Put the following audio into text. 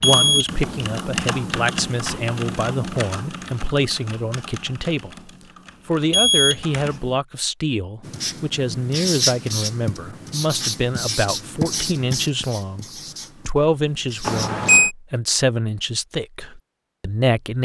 One was picking up a heavy blacksmith's anvil by the horn and placing it on a kitchen table. For the other, he had a block of steel, which, as near as I can remember, must have been about 14 inches long, 12 inches wide, and 7 inches thick. The neck